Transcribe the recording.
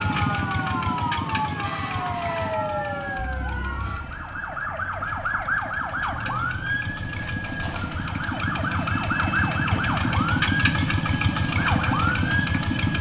(no speech)